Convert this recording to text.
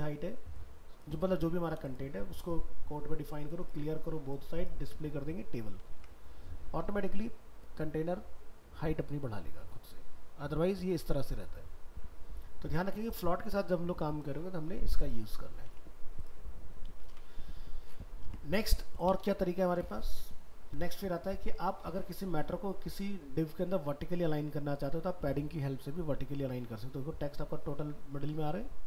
Height है, जो मतलब जो भी हमारा कंटेंट है उसको कोड में डिफाइन करो, क्लियर करो, बोथ साइड डिस्प्ले कर देंगे टेबल, ऑटोमेटिकली कंटेनर हाइट अपनी बढ़ा लेगा खुद से। अदरवाइज़ ये इस तरह से रहता है। तो ध्यान रखिए फ्लॉट के साथ जब हम लोग काम करेंगे तो हमने इसका यूज़ करना है। नेक्स्ट और क्या तरीका है हमारे पास, नेक्स्ट फिर आता है कि आप अगर किसी मैटर को किसी डिव के अंदर वर्टिकली अलाइन करना चाहते हो तो आप पैडिंग की हेल्प से भी वर्टिकली अलाइन कर सकते हो। टेक्स्ट आपका टोटल मिडिल में आ रहा है,